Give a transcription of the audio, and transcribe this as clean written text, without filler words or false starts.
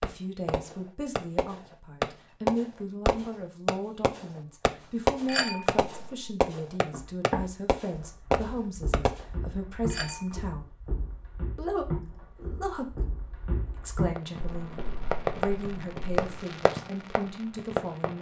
The few days were busily occupied amid the lumber of law documents before Marian felt sufficiently at ease to advise her friends, the Holmeses, of her presence in town. "Look! look!" exclaimed Jacquelina, wringing her pale fingers and pointing to the fallen